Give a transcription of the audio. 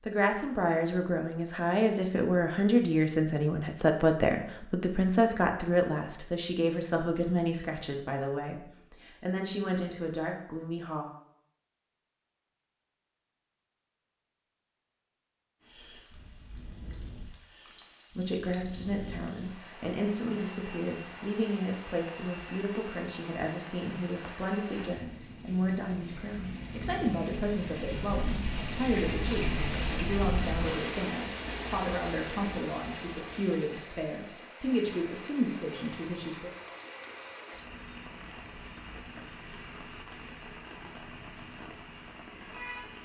The grass and briars were growing as high as if it were 100 years since anyone had set foot there, but the Princess got through at last, though she gave herself a good many scratches by the way. And then she went into a dark, gloomy hall. Which it grasped in its talons, and instantly disappeared, leaving in its place the most beautiful prince she had ever seen, who was splendidly dressed and wore a diamond crown. Excited by the presence of their dwelling, tired of the chase, the Hurons mounted a stag, fought around their council lodge with the fury of despair. Chingachgook assumed the station to which his